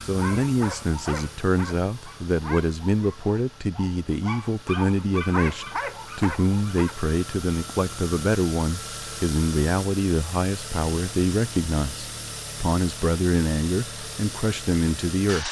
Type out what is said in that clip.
So in many instances, it turns out that what has been reported to be the evil divinity of a nation, to whom they pray to the neglect of a better one, is in reality the highest power they recognize, upon his brother in anger, and crushed him into the earth.